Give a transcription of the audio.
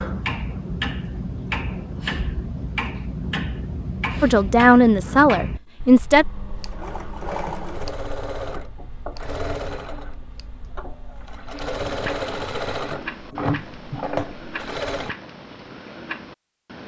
Down in the cellar. Instead,